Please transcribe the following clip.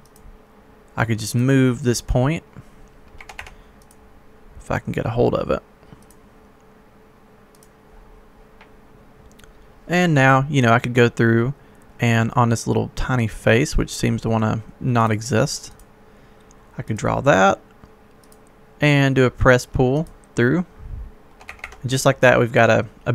I could just move this point if I can get a hold of it. And now, you know, I could go through and on this little tiny face, which seems to want to not exist, I could draw that and do a press pull through. And just like that, we've got a